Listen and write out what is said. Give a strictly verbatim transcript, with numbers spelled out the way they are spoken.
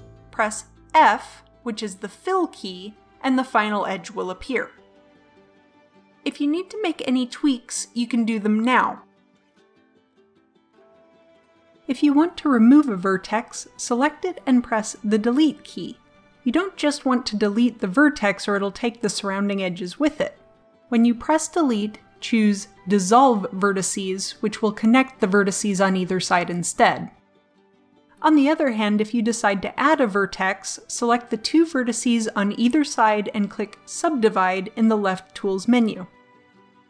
Press F, which is the fill key, and the final edge will appear. If you need to make any tweaks, you can do them now. If you want to remove a vertex, select it and press the Delete key. You don't just want to delete the vertex or it'll take the surrounding edges with it. When you press Delete, choose Dissolve Vertices, which will connect the vertices on either side instead. On the other hand, if you decide to add a vertex, select the two vertices on either side and click Subdivide in the left Tools menu.